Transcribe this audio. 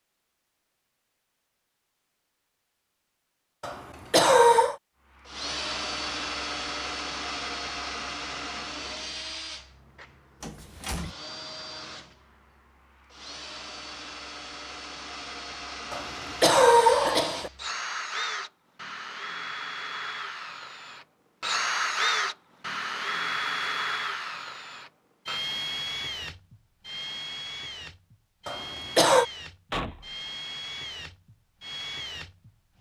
(no speech)